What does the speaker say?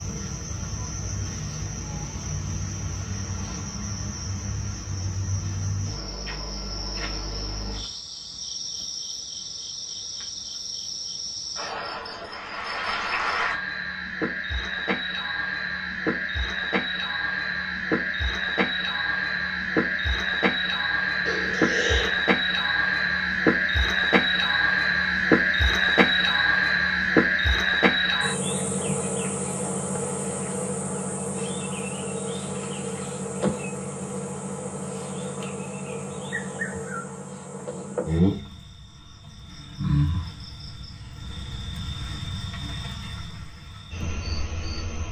(no speech)